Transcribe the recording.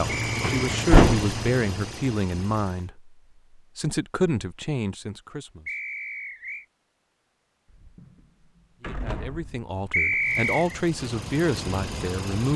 She was sure he was bearing her feeling in mind, since it couldn't have changed since Christmas. He had had everything altered, and all traces of Vera's life there removed.